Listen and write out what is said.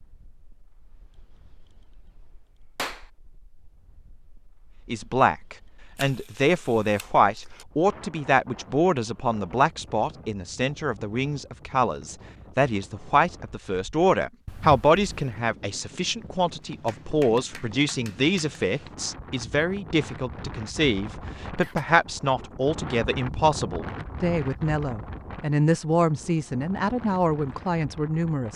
is black, and therefore their white ought to be that which borders upon the black spot in the centre of the rings of colours, that is, the white of the first order. How bodies can have a sufficient quantity of pores for producing these effects is very difficult to conceive, but perhaps not altogether impossible. Day with Nello, and in this warm season and at an hour when clients were numerous,